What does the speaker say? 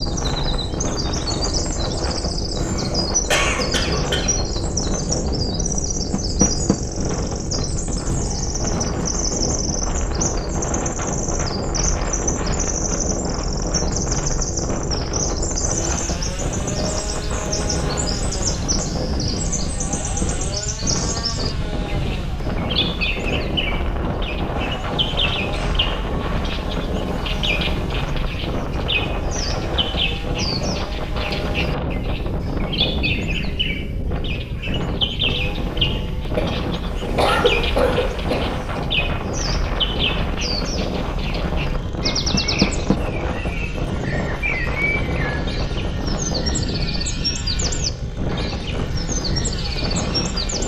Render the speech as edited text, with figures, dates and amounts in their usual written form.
(no speech)